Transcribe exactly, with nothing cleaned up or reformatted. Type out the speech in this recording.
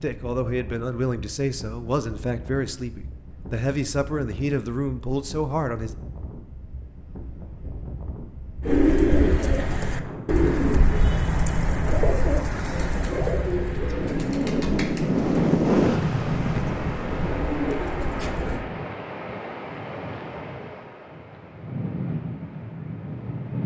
Dick, although he had been unwilling to say so, was in fact very sleepy. The heavy supper and the heat of the room pulled so hard on his...